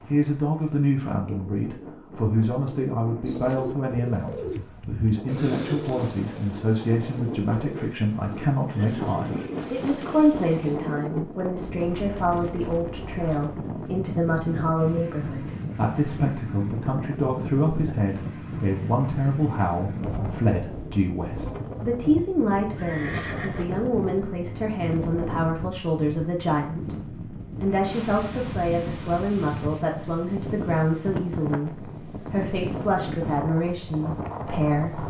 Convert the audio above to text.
He is a dog of the Newfoundland breed, for whose honesty I would pay bail to any amount, but whose intellectual qualities in association with dramatic fiction I cannot rate high. It was corn-planting time when the stranger followed the old trail into the Mutton Hollow neighborhood. At this spectacle the country dog threw up his head, gave one terrible howl, and fled due west. The teasing light vanished as the young woman placed her hands on the powerful shoulders of the giant, and as she felt the play of the swelling muscles that swung her to the ground so easily, her face flushed with admiration. Hair,